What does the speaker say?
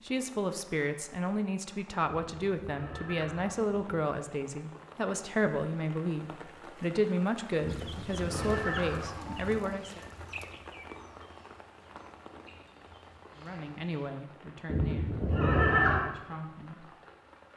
She is full of spirits and only needs to be taught what to do with them to be as nice a little girl as Daisy. That was terrible, you may believe, but it did me much good because it was sore for days, and every word I said. Running anyway, returned Nan.